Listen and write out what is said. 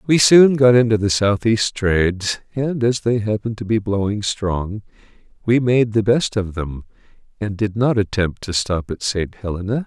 We soon got into the southeast trades, and as they happened to be blowing strong, we made the best of them, and did not attempt to stop at St. Helena,